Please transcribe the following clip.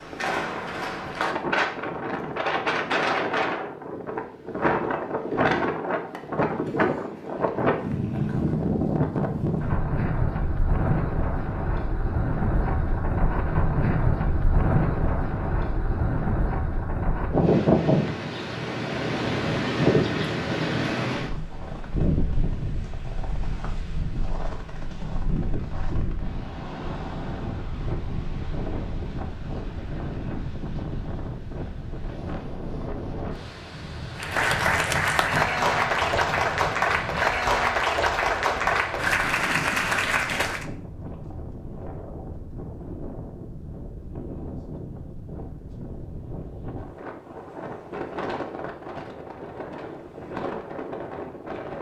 (no speech)